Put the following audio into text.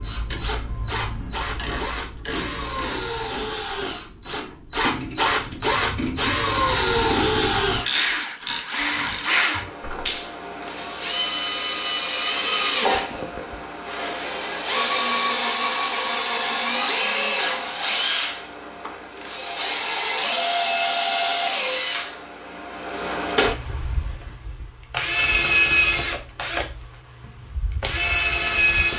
(no speech)